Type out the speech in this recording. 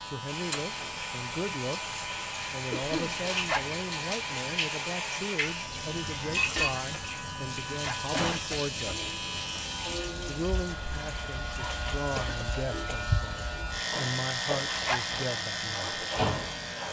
to Henry looked, and Good looked, and then all of a sudden the lame white man with the black beard uttered a great cry and began hobbling towards us. The ruling passion is strong and desperate, sir, and my heart was dead that night.